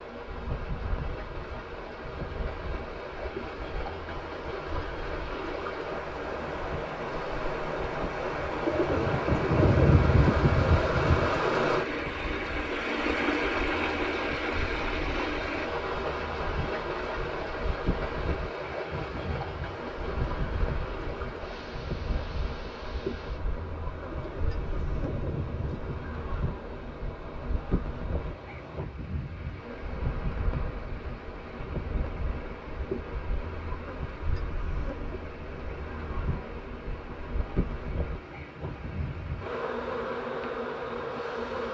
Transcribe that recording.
(no speech)